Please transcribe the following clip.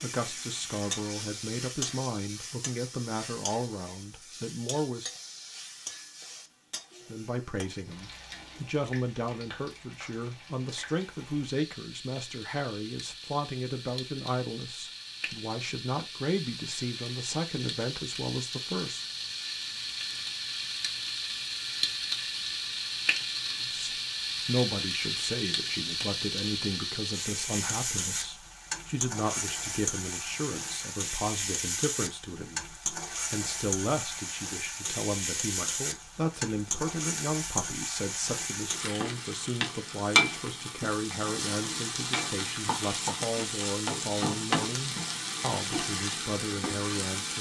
Augustus Scarborough had made up his mind, looking at the matter all round, that more was than by praising him. The gentleman down in Hertfordshire, on the strength of whose acres Master Harry is flaunting it about in idleness, and why should not Grey be deceived on the second event as well as the first? Nobody should say that she neglected anything because of this unhappiness. She did not wish to give him an assurance of her positive indifference to him, and still less did she wish to tell him that he might hope. "That's an impertinent young puppy," said Septimus Jones, as soon as the fly which was to carry Harry Annesley to the station had left the hall door on the following morning. Between his brother and Harry Annesley